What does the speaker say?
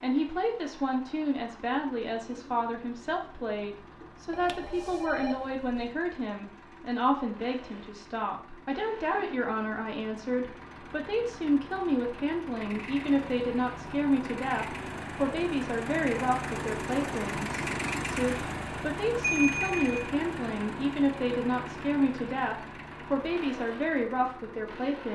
And he played this one tune as badly as his father himself played, so that the people were annoyed when they heard him, and often begged him to stop. "I don't doubt it, Your Honor," I answered, "but they'd soon kill me with handling, even if they did not scare me to death, for babies are very rough with their playthings." "But they'd soon kill me with handling, even if they did not scare me to death, for babies are very rough with their playthings."